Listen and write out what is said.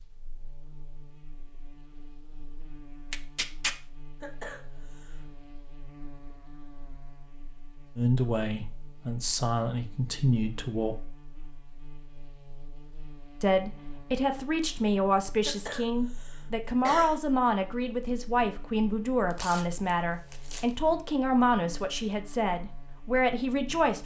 Turned away and silently continued to walk. It hath reached me, O auspicious king, that Kamar al-Zaman agreed with his wife Queen Budur upon this matter, and told King Armanus what she had said, whereat he rejoiced